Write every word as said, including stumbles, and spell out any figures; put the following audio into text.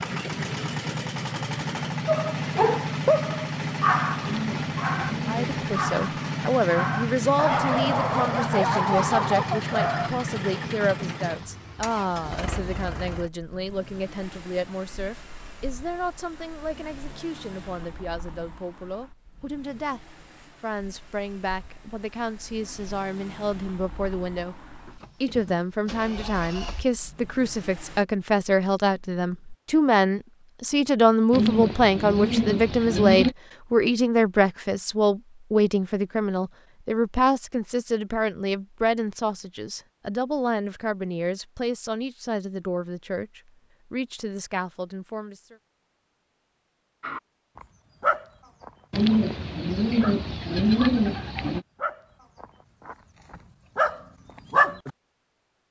I'd think so. However, he resolved to lead the conversation to a subject which might possibly clear up his doubts. "Ah," said the Count negligently, looking attentively at Morcerf, "is there not something like an execution upon the Piazza del Popolo? Put him to death." Franz sprang back, but the count seized his arm and held him before the window. Each of them, from time to time, kissed the crucifix a confessor held out to them. Two men, seated on the movable plank on which the victim is laid, were eating their breakfasts while waiting for the criminal. Their repast consisted apparently of bread and sausages. A double line of carbineers, placed on each side of the door of the church, reached to the scaffold and formed a circle.